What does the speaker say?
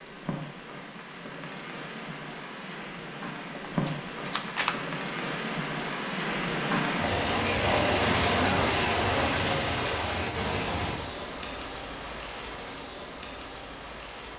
(no speech)